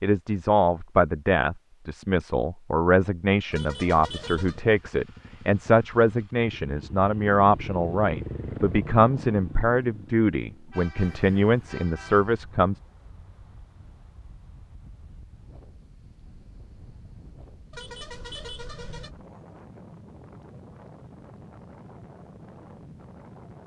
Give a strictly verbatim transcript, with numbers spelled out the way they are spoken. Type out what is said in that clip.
It is dissolved by the death, dismissal, or resignation of the officer who takes it, and such resignation is not a mere optional right, but becomes an imperative duty when continuance in the service comes